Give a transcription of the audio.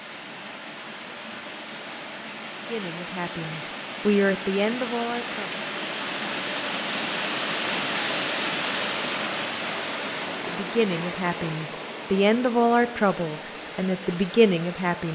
Beginning of happiness. We are at the end of all our troubles. The beginning of happiness. The end of all our troubles, and at the beginning of happiness.